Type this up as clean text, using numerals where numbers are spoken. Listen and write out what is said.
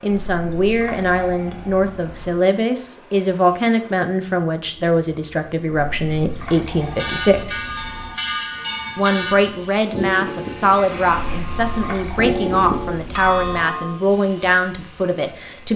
In Sangweir, an island north of Celebes, is a volcanic mountain from which there was a destructive eruption in 1856. One bright red mass of solid rock incessantly breaking off from the towering mass and rolling down to the foot of it, to